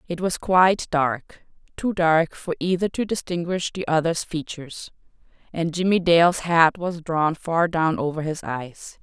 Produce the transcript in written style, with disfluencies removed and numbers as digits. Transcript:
It was quite dark, too dark for either to distinguish the other's features, and Jimmie Dale's hat was drawn far down over his eyes.